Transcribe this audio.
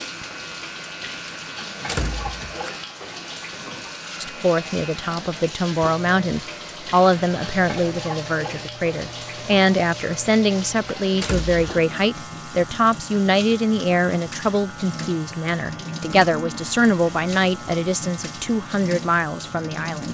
Forth near the top of the Tomboro Mountain, all of them apparently within the verge of the crater. And after ascending separately to a very great height, their tops united in the air in a troubled, confused manner. Together was discernible by night at a distance of 200 miles from the island.